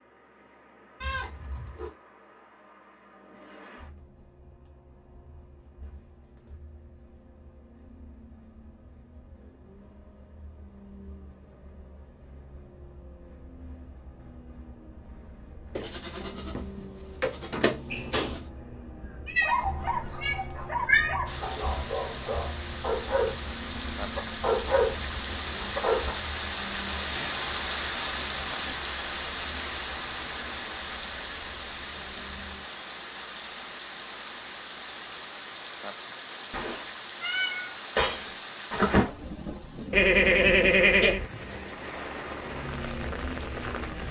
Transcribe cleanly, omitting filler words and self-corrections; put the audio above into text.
(no speech)